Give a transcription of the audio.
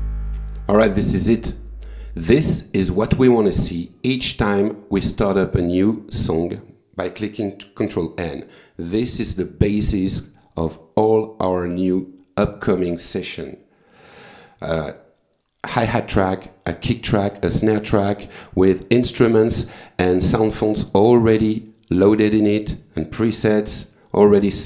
Alright, this is it. This is what we want to see each time we start up a new song by clicking Ctrl-N. This is the basis of all our new upcoming session. Hi-hat track, a kick track, a snare track with instruments and sound fonts already loaded in it and presets already